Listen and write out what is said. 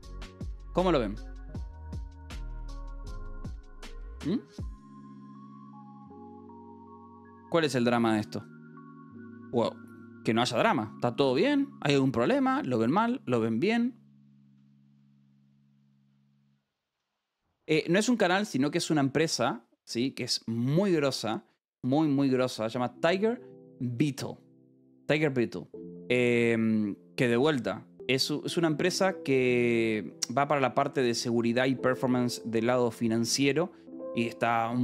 ¿Cómo lo ven? ¿Cuál es el drama de esto? Wow, que no haya drama. ¿Está todo bien? ¿Hay algún problema? ¿Lo ven mal? ¿Lo ven bien? No es un canal, sino que es una empresa, ¿sí? Que es muy grosa. Muy, muy grosa. Se llama Tiger Beetle. Tiger Beetle. Que de vuelta, es una empresa que va para la parte de seguridad y performance del lado financiero. Y está